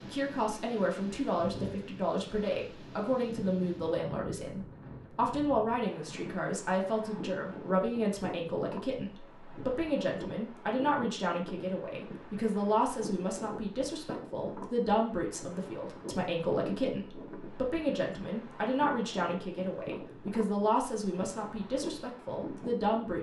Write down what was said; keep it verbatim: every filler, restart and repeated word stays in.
Here costs anywhere from two dollars to fifty dollars per day, according to the mood the landlord is in. Often while riding the streetcars, I have felt a germ rubbing against my ankle like a kitten. But being a gentleman, I did not reach down and kick it away, because the law says we must not be disrespectful to the dumb brutes of the field. It's my ankle like a kitten. But being a gentleman, I did not reach down and kick it away, because the law says we must not be disrespectful to the dumb brutes.